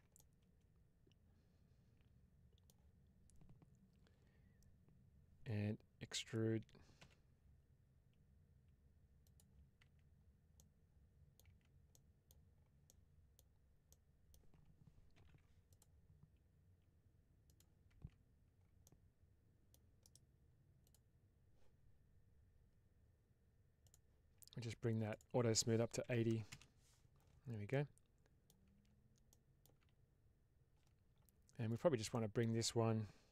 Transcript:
And extrude. I'll just bring that auto smooth up to 80. There we go. And we probably just want to bring this one